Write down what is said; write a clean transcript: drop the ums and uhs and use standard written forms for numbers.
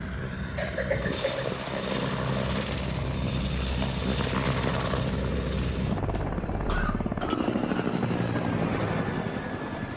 (no speech)